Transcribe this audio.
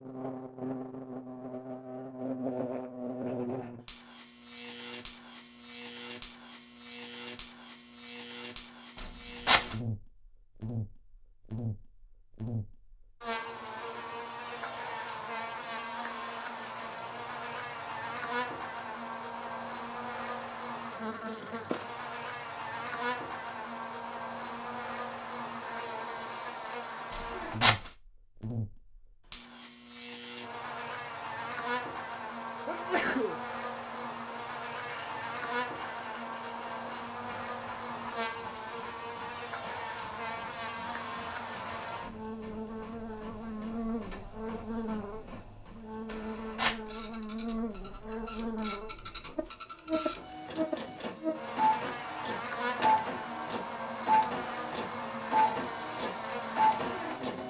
(no speech)